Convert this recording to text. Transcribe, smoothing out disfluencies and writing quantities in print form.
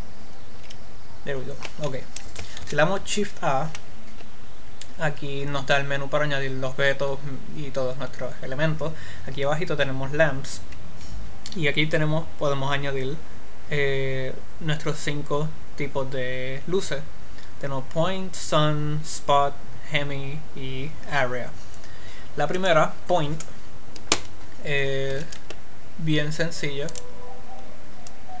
There we go. Ok, si le damos Shift A, aquí nos da el menú para añadir los objetos y todos nuestros elementos. Aquí abajito tenemos Lamps y aquí podemos añadir nuestros 5 tipos de luces. Tenemos Point, Sun, Spot, Hemi y Area. La primera, Point, bien sencilla.